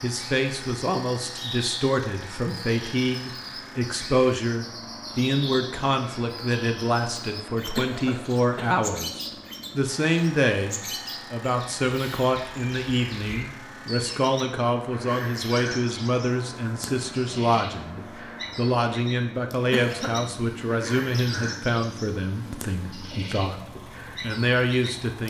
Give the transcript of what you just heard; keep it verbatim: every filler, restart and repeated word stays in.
His face was almost distorted from fatigue, exposure, the inward conflict that had lasted for twenty-four hours. The same day, about seven o'clock in the evening, Raskolnikov was on his way to his mother's and sister's lodging, the lodging in Bakaleyev's house which Razumihin had found for them, thing he thought, and they are used to things.